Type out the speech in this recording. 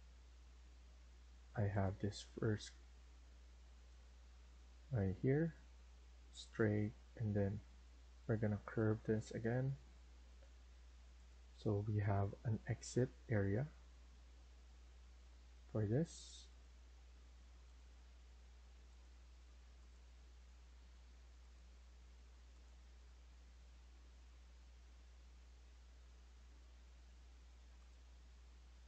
I have this first right here, straight, and then we're gonna curve this again. So we have an exit area for this.